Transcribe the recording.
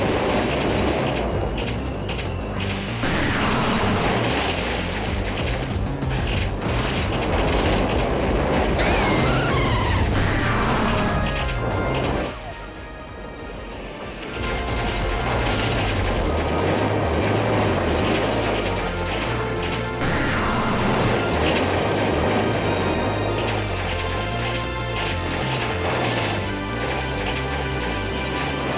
(no speech)